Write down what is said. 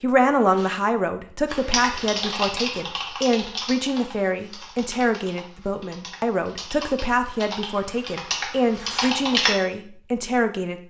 He ran along the high road, took the path he had before taken, and, reaching the ferry, interrogated the boatman.